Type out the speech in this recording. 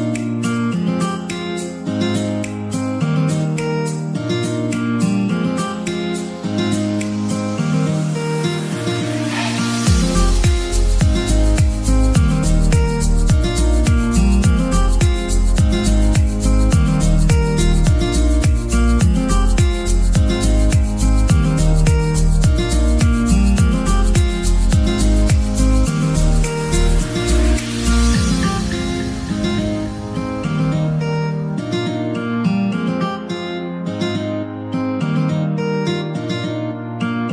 (no speech)